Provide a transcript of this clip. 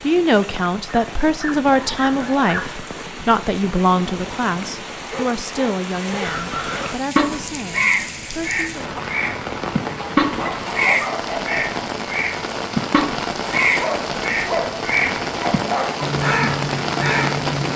Do you know, Count, that persons of our time of life, not that you belong to the class, you are still a young man, but as I was saying, persons of